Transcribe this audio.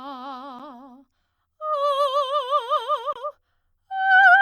(no speech)